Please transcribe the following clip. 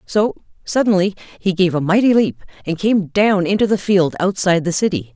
So, suddenly, he gave a mighty leap and came down into the field outside the city.